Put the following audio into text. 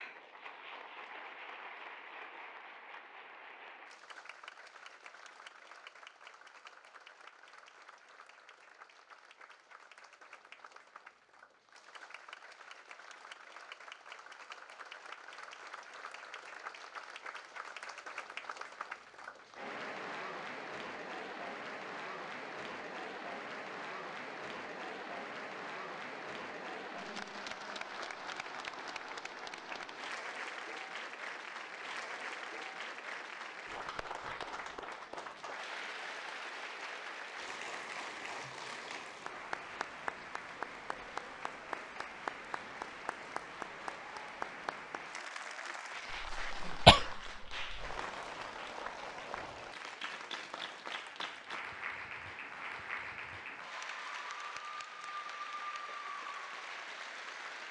(no speech)